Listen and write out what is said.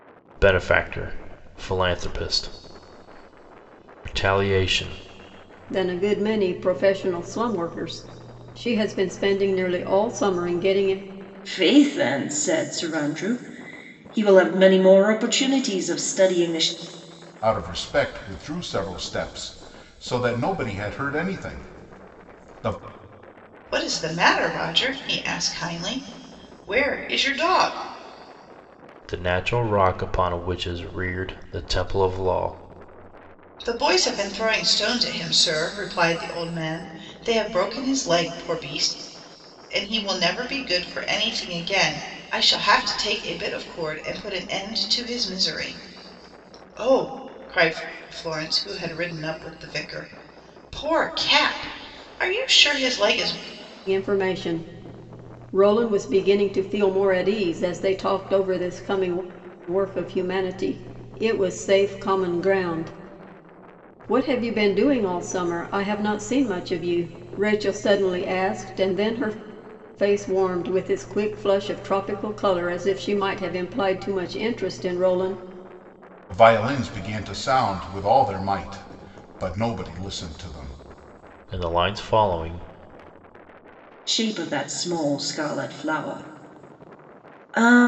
benefactor, philanthropist. Retaliation. Then a good many professional slum workers. She has been spending nearly all summer in getting it. Faith, then, said Sir Andrew. He will have many more opportunities of studying the Out of respect, withdrew several steps, so that nobody had heard anything. What is the matter, Roger? He asked kindly. Where is your dog? The natural rock upon which is reared the temple of law. The boys have been throwing stones at him, sir, replied the old man. They have broken his leg, poor beast, and he will never be good for anything again. I shall have to take a bit of cord and put an end to his misery. Oh, cried Florence, who had ridden up with the vicar. Poor Cap! Are you sure his leg is... Information. Roland was beginning to feel more at ease as they talked over this coming work of humanity. It was safe common ground. What have you been doing all summer? I have not seen much of you, Rachel suddenly asked, and then her face warmed with its quick flush of tropical color as if she might have implied too much interest in Roland. The violins began to sound with all their might, but nobody listened to them. In the lines following, shape of that small scarlet flower.